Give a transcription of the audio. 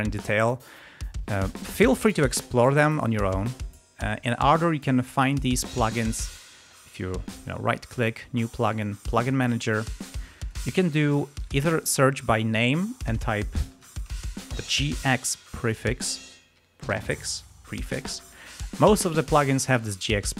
in detail. Feel free to explore them on your own. In Ardor, you can find these plugins. If you right-click, new plugin, plugin manager, you can do either search by name and type the GX prefix. Most of the plugins have this GX